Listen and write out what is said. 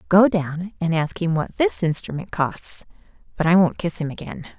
Go down and ask him what this instrument costs, but I won't kiss him again.